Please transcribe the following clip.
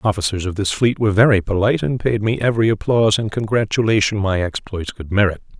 Officers of this fleet were very polite and paid me every applause and congratulation my exploits could merit.